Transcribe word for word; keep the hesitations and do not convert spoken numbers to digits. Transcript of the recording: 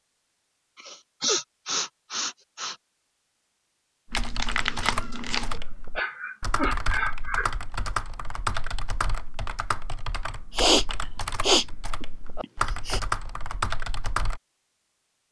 (no speech)